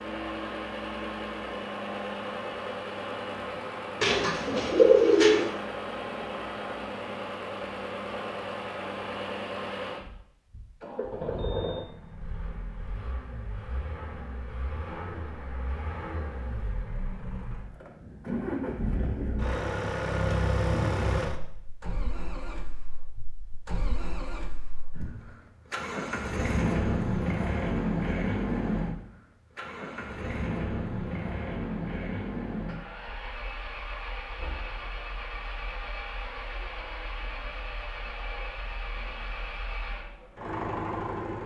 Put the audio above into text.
(no speech)